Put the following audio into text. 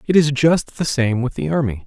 It is just the same with the army.